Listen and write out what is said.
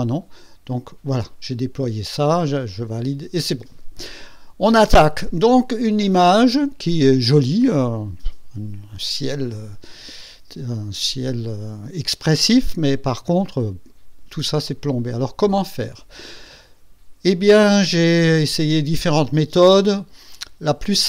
non. Donc voilà, j'ai déployé ça, je valide et c'est bon. On attaque donc une image qui est jolie, un ciel expressif, mais par contre tout ça c'est plombé. Alors comment faire? Eh bien j'ai essayé différentes méthodes. La plus